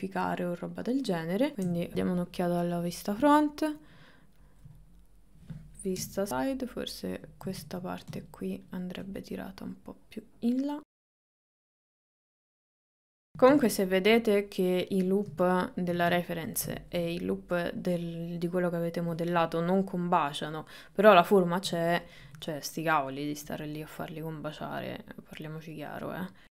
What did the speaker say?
piccare o roba del genere. Quindi diamo un'occhiata alla vista front, vista side, forse questa parte qui andrebbe tirata un po' più in là. Comunque se vedete che i loop della reference e i loop di quello che avete modellato non combaciano, però la forma c'è, cioè sti cavoli di stare lì a farli combaciare, parliamoci chiaro,